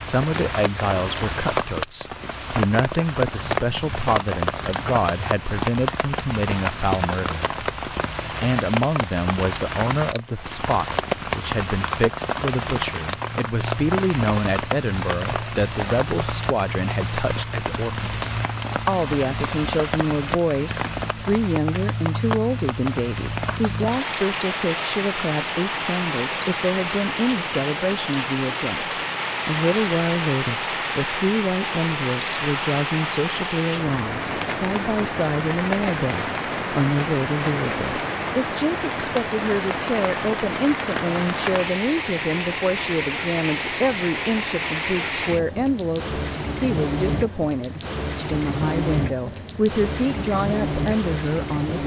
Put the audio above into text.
Some of the exiles were cutthroats, who nothing but the special providence of God had prevented from committing a foul murder. And among them was the owner of the spot which had been fixed for the butchery. It was speedily known at Edinburgh that the rebel squadron had touched at the orphans. All the Atherton children were boys, 3 younger and 2 older than Davy, whose last birthday cake should have had 8 candles if there had been any celebration of the event. A little while later, the 3 white envelopes were jogging sociably along, side by side in a mailbag, on their way to Louisville. If Jake expected her to tear it open instantly and share the news with him before she had examined every inch of the big square envelope, he was disappointed. In the high window, with her feet drawn up under her on the